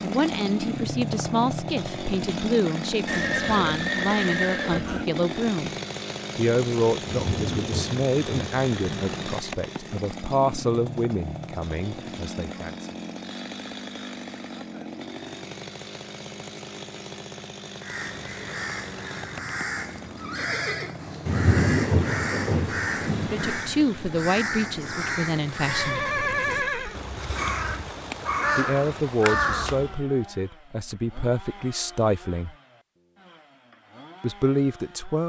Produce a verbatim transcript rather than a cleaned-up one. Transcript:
At one end he perceived a small skiff, painted blue and shaped like a swan, lying under a clump of yellow broom. The overwrought doctors were dismayed and angered at the prospect of a parcel of women coming, as they fancied. But it took two for the wide breeches which were then in fashion. The air of the wards was so polluted as to be perfectly stifling. It was believed that twelve